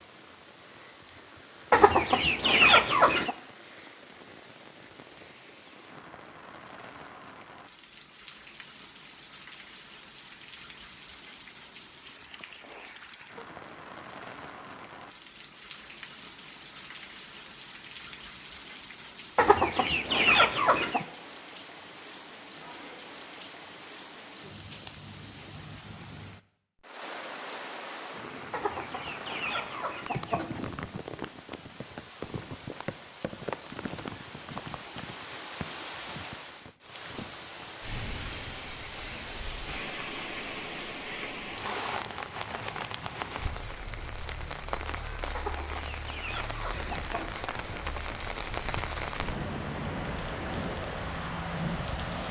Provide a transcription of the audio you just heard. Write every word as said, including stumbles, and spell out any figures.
(no speech)